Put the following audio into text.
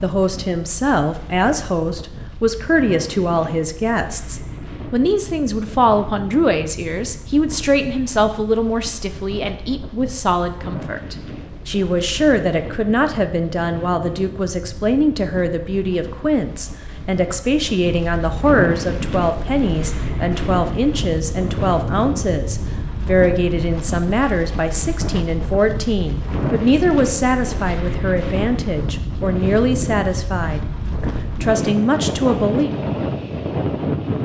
The host himself, as host, was courteous to all his guests. When these things would fall upon Drouet's ears, he would straighten himself a little more stiffly and eat with solid comfort. She was sure that it could not have been done while the Duke was explaining to her the beauty of quince, and expatiating on the horrors of 12 pennies, and 12 inches, and 12 ounces, variegated in some matters by 16 and 14. But neither was satisfied with her advantage, or nearly satisfied. Trusting much to a belief